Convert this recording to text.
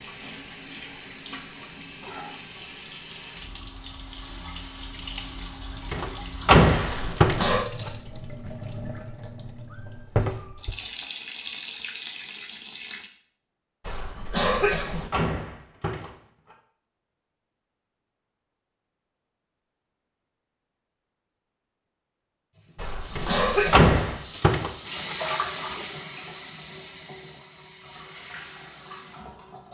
(no speech)